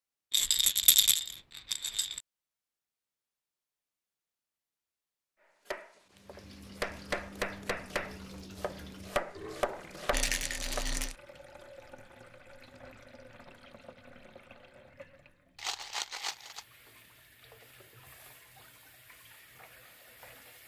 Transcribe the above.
(no speech)